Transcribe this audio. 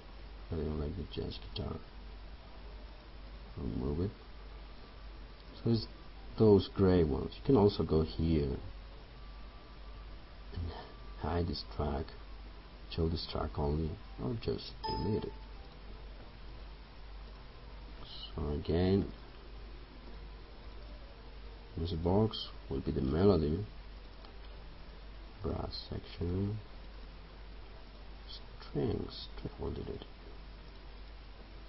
like the jazz guitar. Remove it. So it's those gray ones. You can also go here and hide this track, show this track only, or just delete it. So again, this box will be the melody, brass section, strings, triple delete.